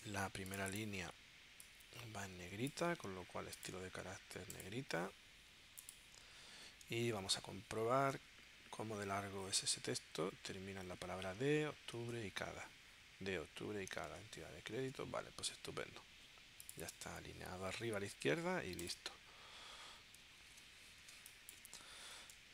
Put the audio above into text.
La primera línea va en negrita, con lo cual estilo de carácter negrita. Y vamos a comprobar cómo de largo es ese texto. Termina en la palabra de octubre y cada. De octubre y cada. Entidad de crédito. Vale, pues estupendo. Ya está alineado arriba a la izquierda y listo.